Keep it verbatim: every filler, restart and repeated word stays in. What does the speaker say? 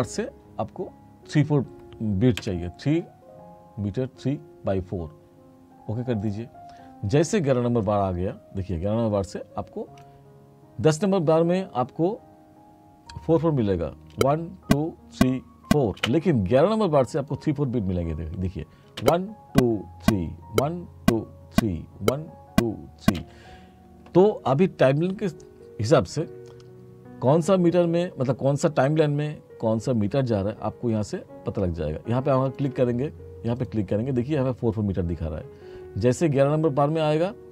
से आपको three four beat चाहिए, three metre three by four, okay कर दीजिए। जैसे ग्यारह नंबर बार आ गया, देखिए ग्यारह नंबर बार से आपको दस नंबर बार में आपको फोर फोर मिलेगा, वन टू थ्री फोर, लेकिन ग्यारह नंबर बार से आपको थ्री फोर बीट मिलेंगे। देखिए one two three, one two three, one two three. तो अभी टाइमलाइन के हिसाब से कौन सा मीटर में, मतलब कौन सा टाइमलाइन में कौन सा मीटर जा रहा है आपको यहाँ से पता लग जाएगा। यहाँ पे आप क्लिक करेंगे, यहाँ पे क्लिक करेंगे, देखिए यहाँ पे फोर फोर मीटर दिखा रहा है। जैसे ग्यारह नंबर बार में आएगा